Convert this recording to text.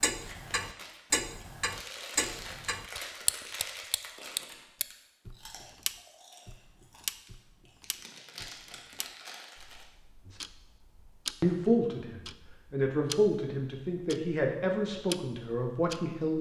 Revolted him, and it revolted him to think that he had ever spoken to her of what he held